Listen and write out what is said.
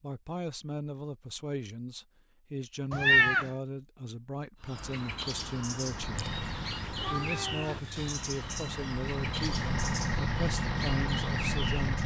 By pious men of other persuasions he is generally regarded as a bright pattern of Christian virtue. He missed no opportunity of crossing the Lord Keeper, who pressed the claims of Sir John